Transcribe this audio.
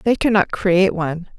They cannot create one.